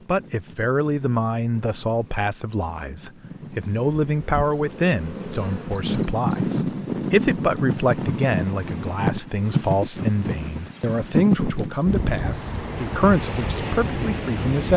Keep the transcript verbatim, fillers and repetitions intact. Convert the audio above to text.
But if verily the mind thus all passive lies, if no living power within its own force supplies, if it but reflect again like a glass things false and vain, there are things which will come to pass, the occurrence of which is perfectly free from necessity.